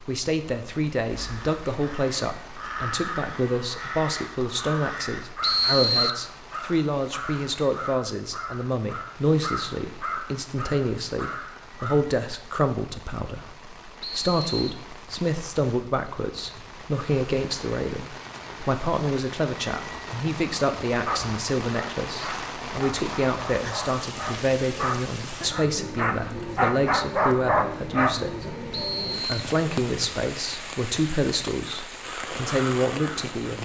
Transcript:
We stayed there 3 days and dug the whole place up, and took back with us a basket full of stone axes, arrowheads, 3 large prehistoric vases, and the mummy. Noiselessly, instantaneously, the whole desk crumbled to powder. Startled, Smith stumbled backwards, knocking against the railing. My partner was a clever chap, and he fixed up the axe and the silver necklace, and we took the outfit and started for Verde Canyon. The space had been left for the legs of whoever had used it, and flanking this space were 2 pedestals containing what looked to be a